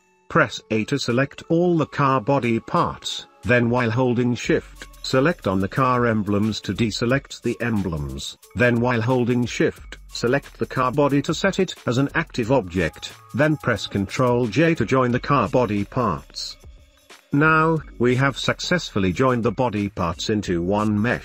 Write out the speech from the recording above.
Press A to select all the car body parts, then while holding Shift, select on the car emblems to deselect the emblems, then while holding Shift, select the car body to set it as an active object, then press Ctrl J to join the car body parts. Now, we have successfully joined the body parts into one mesh.